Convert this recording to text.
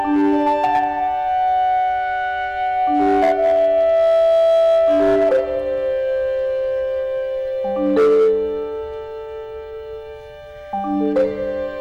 (no speech)